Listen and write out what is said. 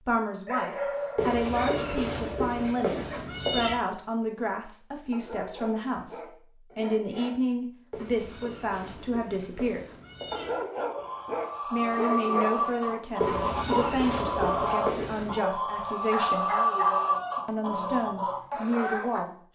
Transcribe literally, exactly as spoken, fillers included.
Farmer's wife had a large piece of fine linen spread out on the grass a few steps from the house, and in the evening this was found to have disappeared. Mary made no further attempt to defend herself against the unjust accusation, and on the stone near the wall